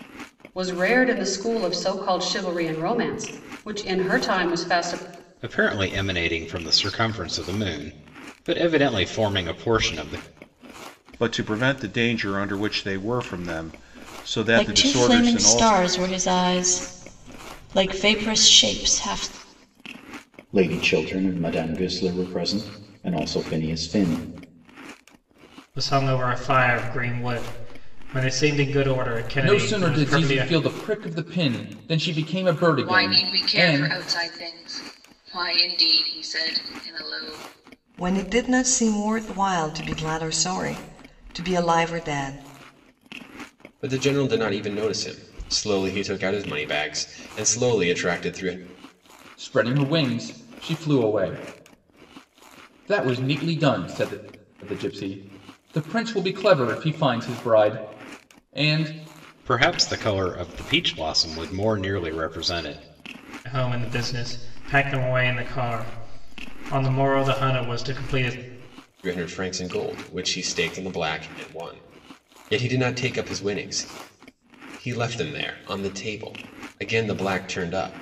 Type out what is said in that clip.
was reared in the school of so-called chivalry and romance, which in her time was fast apparently emanating from the circumference of the moon, but evidently forming a portion of the... But to prevent the danger under which they were from them, so that like the disorders and all... Like 2 flaming stars were his eyes, like vaporous shapes half... Lady Chiltern and Madame Goesler were present, and also Phineas Finn. Was hung over a fire of green wood. When they seemed in good order, Kennedy... No sooner did Zizi feel the prick of the pin than she became a bird again. Why need we care for outside things? Why, indeed, he said, in a low... When it did not seem worthwhile to be glad or sorry, to be alive or dead. But the general did not even notice him. Slowly he took out his money bags, and slowly attracted through it. Spreading her wings, she flew away. That was neatly done, said the gypsy. The prince will be clever if he finds his bride. And... Perhaps the color of the peach blossom would more nearly represent it. Home in the business, packed them away in the car. On the morrow the hunter was to complete his 300 francs in gold, which he staked on the black and won. Yet he did not take up his winnings. He left them there, on the table. Again the black turned up.